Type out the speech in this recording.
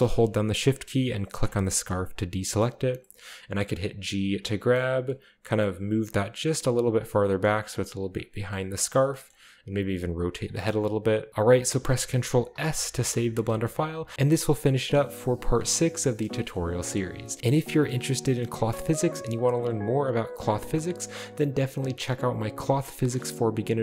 hold down the Shift key and click on the scarf to deselect it. And I could hit G to grab, kind of move that just a little bit farther back so it's a little bit behind the scarf, and maybe even rotate the head a little bit. All right, so press Ctrl S to save the Blender file, and this will finish it up for part 6 of the tutorial series. And if you're interested in cloth physics and you want to learn more about cloth physics, then definitely check out my Cloth Physics for Beginners